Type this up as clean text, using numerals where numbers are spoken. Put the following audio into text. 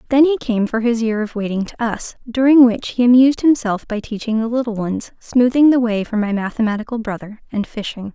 Then he came for his year of waiting to us, during which he amused himself by teaching the little ones, smoothing the way for my mathematical brother, and fishing.